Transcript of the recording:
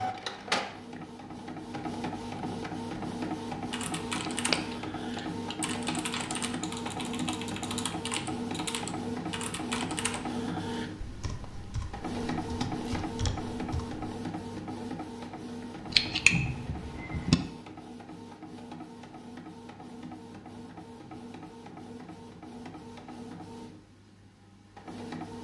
(no speech)